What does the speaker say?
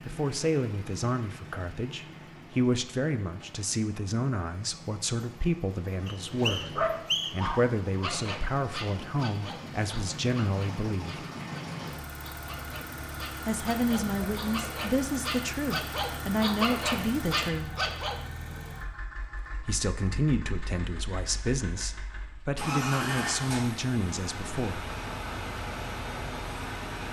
Before sailing with his army for Carthage, he wished very much to see with his own eyes what sort of people the Vandals were, and whether they were so powerful at home as was generally believed. As heaven is my witness, this is the truth, and I know it to be the truth. He still continued to attend to his wife's business, but he did not make so many journeys as before.